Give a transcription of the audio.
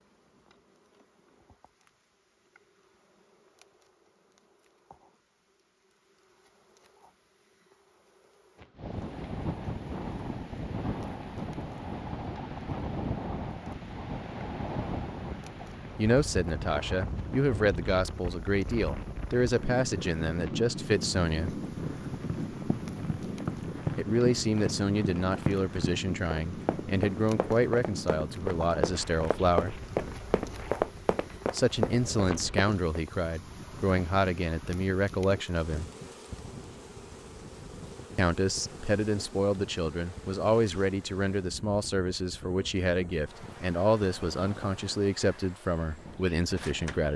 "You know," said Natasha, "you have read the Gospels a great deal. There is a passage in them that just fits Sonia." It really seemed that Sonia did not feel her position trying, and had grown quite reconciled to her lot as a sterile flower. "Such an insolent scoundrel," he cried, growing hot again at the mere recollection of him. The Countess, petted and spoiled the children, was always ready to render the small services for which she had a gift, and all this was unconsciously accepted from her with insufficient gratitude.